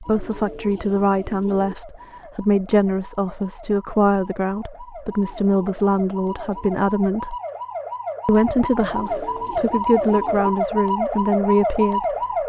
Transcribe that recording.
Both the factory to the right and the left had made generous offers to acquire the ground, but Mr. Milbur's landlord had been adamant. He went into the house, took a good look round his room, and then reappeared,